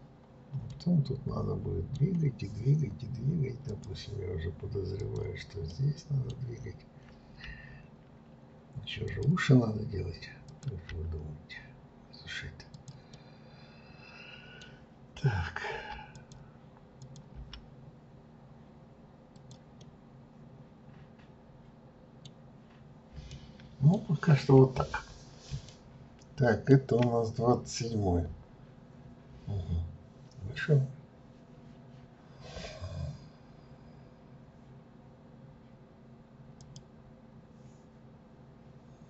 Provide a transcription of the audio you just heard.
Потом тут надо будет двигать и двигать и двигать. Допустим, я уже подозреваю, что здесь надо двигать. Что же, уши надо делать? Как вы думаете? Слушай-то. Так. Ну, пока что вот так. Так, это у нас 27-й. Угу. Хорошо.